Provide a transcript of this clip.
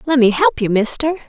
Let me help you, mister.